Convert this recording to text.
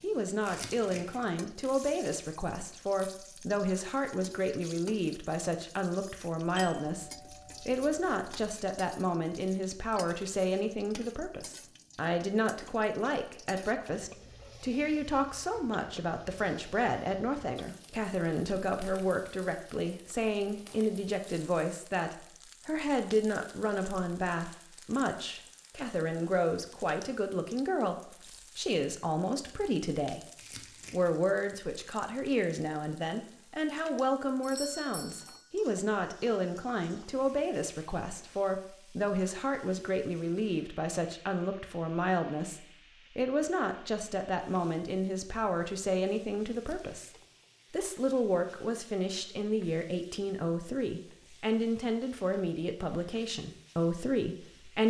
He was not ill-inclined to obey this request, for, though his heart was greatly relieved by such unlooked-for mildness, it was not just at that moment in his power to say anything to the purpose. "I did not quite like, at breakfast, to hear you talk so much about the French bread at Northanger." Catherine took up her work directly, saying, in a dejected voice, that her head did not run upon Bath much. "Catherine grows quite a good-looking girl. She is almost pretty today," were words which caught her ears now and then, and how welcome were the sounds. He was not ill-inclined to obey this request, for, though his heart was greatly relieved by such unlooked-for mildness, it was not just at that moment in his power to say anything to the purpose. This little work was finished in the year 1803, and intended for immediate publication. 03.